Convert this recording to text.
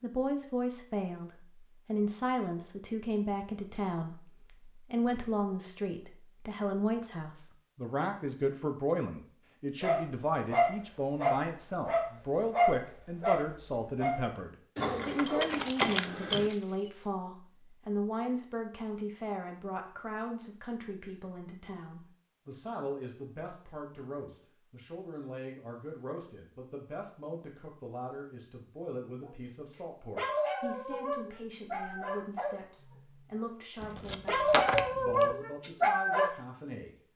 The boy's voice failed, and in silence the two came back into town and went along the street to Helen White's house. The rack is good for broiling. It should be divided, each bone by itself, broiled quick and buttered, salted, and peppered. It was early evening, the day in the late fall, and the Winesburg County Fair had brought crowds of country people into town. The saddle is the best part to roast. The shoulder and leg are good roasted, but the best mode to cook the latter is to boil it with a piece of salt pork. He stamped impatiently on the wooden steps and looked sharply back. Balls about the size of half an egg.